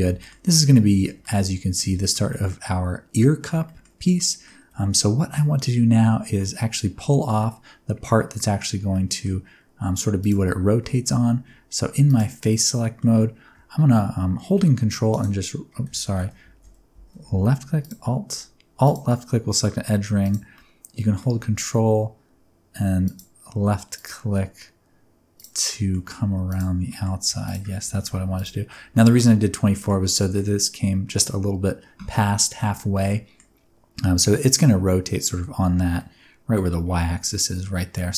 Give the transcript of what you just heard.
good. This is going to be, as you can see, the start of our ear cup piece. So what I want to do now is actually pull off the part that's actually going to sort of be what it rotates on. So in my face select mode, I'm gonna holding control and just, left click, alt left click will select an edge ring. You can hold control and left click to come around the outside. Yes, that's what I wanted to do. Now the reason I did 24 was so that this came just a little bit past halfway. So it's going to rotate sort of on that, right where the y-axis is right there.